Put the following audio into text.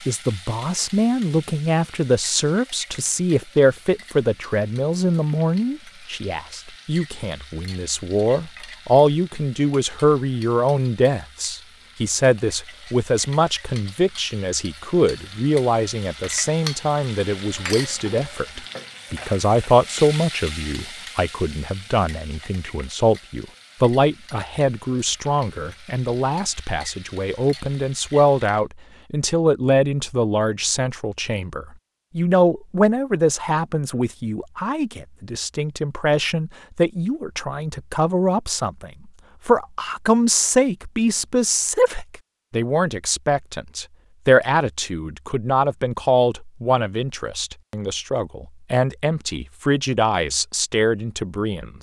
Is the boss man looking after the serfs to see if they're fit for the treadmills in the morning? She asked. You can't win this war. All you can do is hurry your own deaths. He said this with as much conviction as he could, realizing at the same time that it was wasted effort. Because I thought so much of you, I couldn't have done anything to insult you. The light ahead grew stronger, and the last passageway opened and swelled out until it led into the large central chamber. You know, whenever this happens with you, I get the distinct impression that you are trying to cover up something. For Occam's sake, be specific. They weren't expectant. Their attitude could not have been called one of interest in the struggle, and empty, frigid eyes stared into Brienne's.